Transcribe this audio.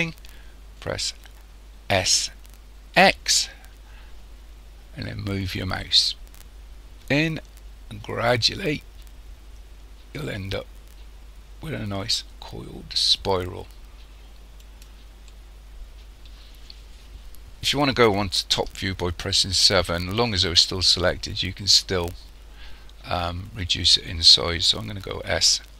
press SX and then move your mouse in, and gradually you'll end up with a nice coiled spiral. If you want to go on to top view by pressing 7, as long as they're still selected, you can still reduce it in size. So I'm going to go S